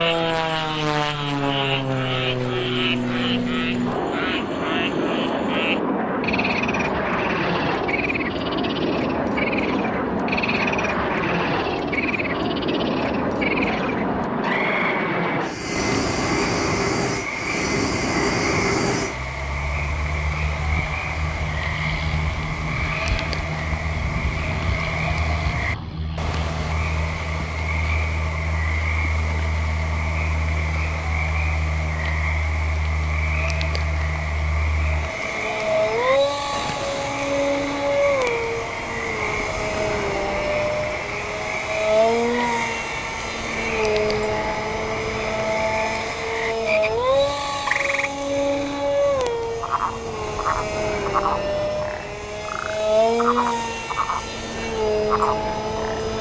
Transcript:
(no speech)